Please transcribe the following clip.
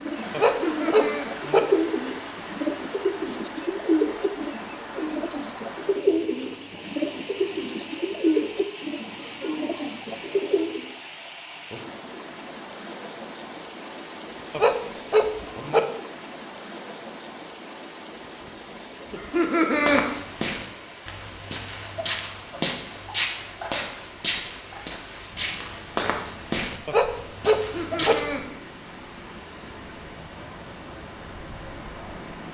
(no speech)